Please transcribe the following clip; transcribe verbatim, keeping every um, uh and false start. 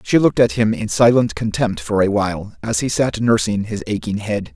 She looked at him in silent contempt for a while as he sat nursing his aching head.